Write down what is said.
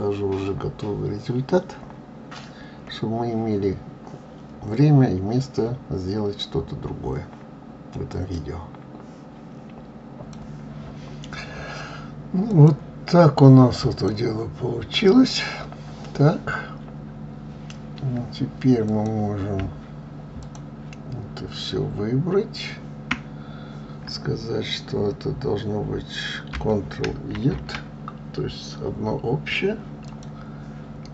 Покажу уже готовый результат, чтобы мы имели время и место сделать что-то другое в этом видео. Вот так у нас это дело получилось. Так, ну, теперь мы можем это все выбрать, сказать, что это должно быть Ctrl-J, то есть одно общее.